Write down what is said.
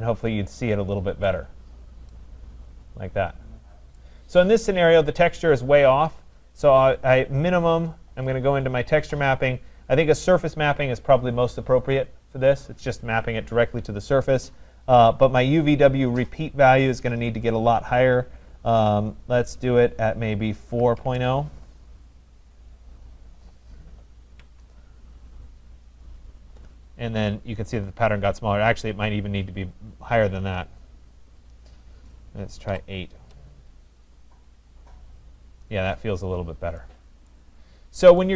Hopefully you'd see it a little bit better, like that. So in this scenario, the texture is way off. So I minimum, I'm going to go into my texture mapping. I think a surface mapping is probably most appropriate for this. It's just mapping it directly to the surface. But my UVW repeat value is going to need to get a lot higher. Let's do it at maybe 4.0. And then you can see that the pattern got smaller. Actually, it might even need to be higher than that. Let's try 8. Yeah, that feels a little bit better. So when you're